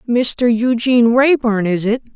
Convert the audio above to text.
Mr. Eugene Rayburn, is it?